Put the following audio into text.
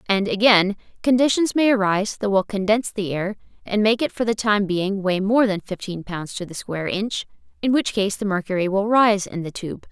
And again, conditions may arise that will condense the air and make it for the time being weigh more than 15 pounds to the square inch, in which case the mercury will rise in the tube.